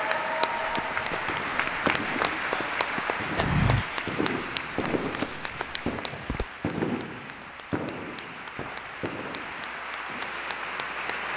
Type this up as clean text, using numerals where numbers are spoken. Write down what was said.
(no speech)